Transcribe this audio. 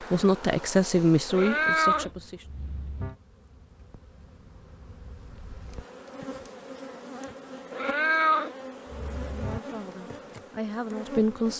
was not the excessive mystery of such a position. I have not been concerned